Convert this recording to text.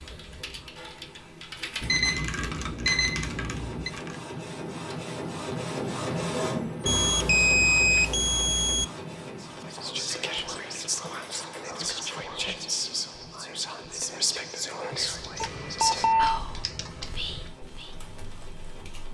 (no speech)